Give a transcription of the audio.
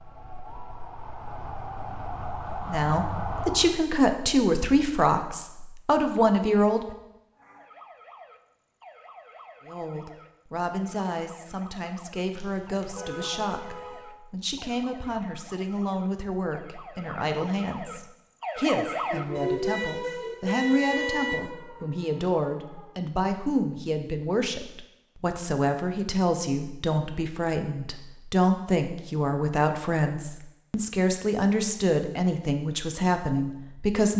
Now that you can cut 2 or 3 frocks out of one of your old Robin's eyes sometimes gave her a ghost of a shock when she came upon her sitting alone with her work in her idle hands. His Henrietta Temple, the Henrietta Temple whom he adored and by whom he had been worshipped. Whatsoever he tells you, don't be frightened. Don't think you are without friends. Scarcely understood anything which was happening, because